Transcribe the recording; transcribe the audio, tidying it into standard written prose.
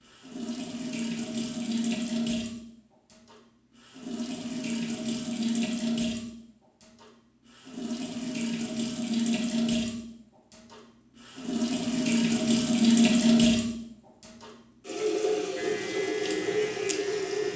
(no speech)